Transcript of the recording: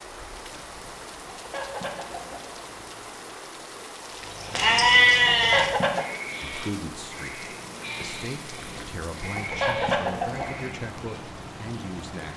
Prudence Street. Mistake, tear a blank check from the back of your checkbook and use that.